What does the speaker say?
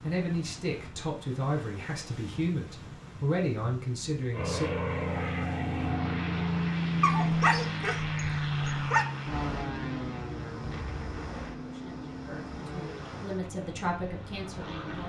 An ebony stick topped with ivory has to be humoured. Already I'm considering a sip. Limits of the Tropic of Cancer.